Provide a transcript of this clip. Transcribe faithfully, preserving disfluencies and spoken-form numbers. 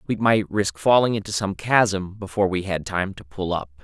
we might risk falling into some chasm before we had time to pull up.